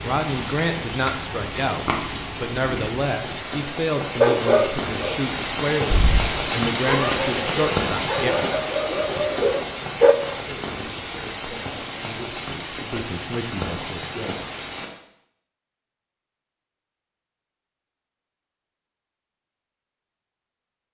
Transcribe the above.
Rodney Grant did not strike out, but nevertheless, he failed to meet when the pitcher shoots squarely, and the ground to shortstop gets out. Pitcher's switching that pitch, yeah.